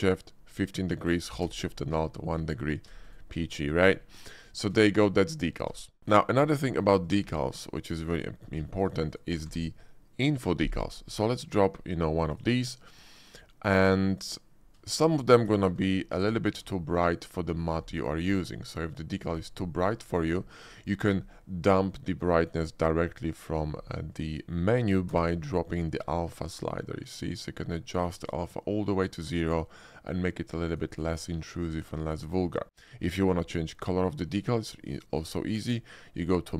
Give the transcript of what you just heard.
shift 15 degrees, hold shift and alt 1 degree PG, right? So there you go, that's decals. Now another thing about decals, which is very important, is the info decals. So let's drop, you know, one of these, and some of them gonna be a little bit too bright for the matte you are using. So if the decal is too bright for you, you can dump the brightness directly from the menu by dropping the alpha slider. You see, so you can adjust the alpha all the way to 0 and make it a little bit less intrusive and less vulgar. If you want to change color of the decal, it's also easy. You go to